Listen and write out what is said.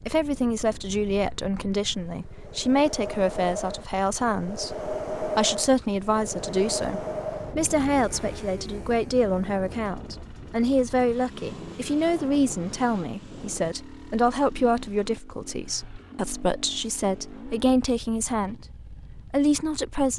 If everything is left to Juliet unconditionally, she may take her affairs out of Hale's hands. I should certainly advise her to do so. Mr. Hale speculated a great deal on her account, and he is very lucky. If you know the reason, tell me, he said, and I'll help you out of your difficulties. Cuthbert, she said, again taking his hand. At least not at present.